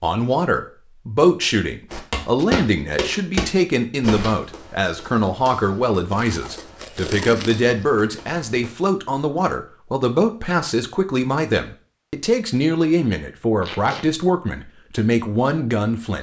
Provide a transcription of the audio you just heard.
On water. Boat shooting. A landing net should be taken in the boat, as Colonel Hawker well advises, to pick up the dead birds as they float on the water while the boat passes quickly by them. It takes nearly a minute for a practiced workman to make one gun flint.